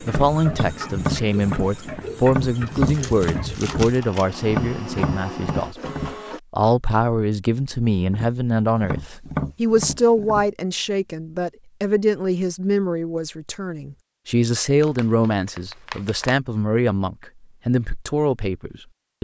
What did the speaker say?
The following text of the same import forms the concluding words recorded of our Saviour in St. Matthew's Gospel. All power is given to me in heaven and on earth. He was still white and shaken, but evidently his memory was returning. She is assailed in romances of the stamp of Maria Monk and in pictorial papers